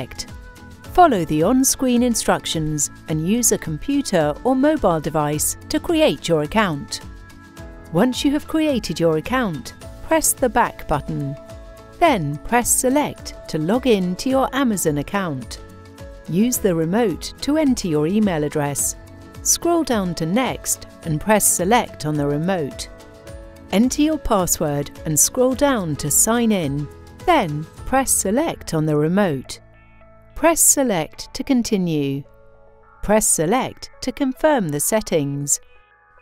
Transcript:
Follow the on-screen instructions and use a computer or mobile device to create your account. Once you have created your account, press the Back button. Then press Select to log in to your Amazon account. Use the remote to enter your email address. Scroll down to Next and press Select on the remote. Enter your password and scroll down to Sign in. Then press Select on the remote. Press Select to continue. Press Select to confirm the settings.